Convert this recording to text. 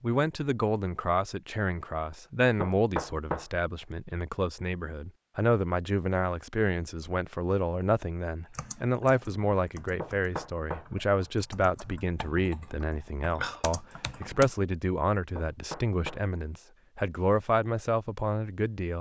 We went to the Golden Cross at Charing Cross, then a moldy sort of establishment in a close neighborhood. I know that my juvenile experiences went for little or nothing then, and that life was more like a great fairy story, which I was just about to begin to read, than anything else, expressly to do honor to that distinguished eminence. Had glorified myself upon it a good deal,